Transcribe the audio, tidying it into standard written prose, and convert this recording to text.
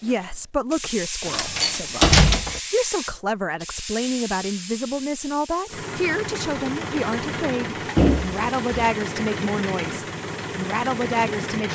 Yes, but look here, Squirrel, said Robin. You're so clever at explaining about invisibleness and all that. Here, to show them we aren't afraid. Rattle the daggers to make more noise. Rattle the daggers to make